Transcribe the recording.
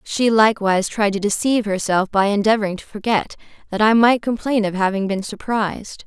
She likewise tried to deceive herself by endeavoring to forget that I might complain of having been surprised.